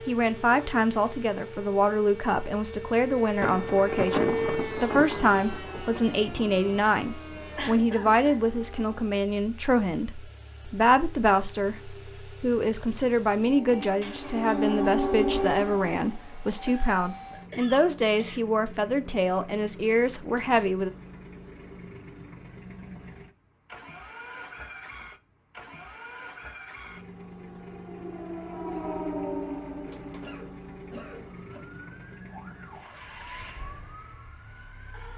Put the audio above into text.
He ran 5 times altogether for the Waterloo Cup and was declared the winner on 4 occasions. The first time was in 1889, when he divided with his kennel companion Trohind. Babbitt the Bowster, who is considered by many good judges to have been the best bitch that ever ran, was 2 pounds. In those days he wore a feathered tail and his ears were heavy with